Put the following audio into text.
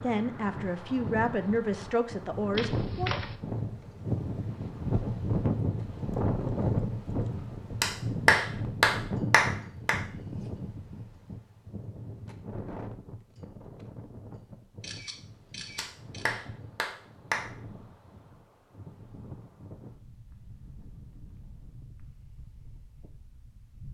Then, after a few rapid, nervous strokes at the oars,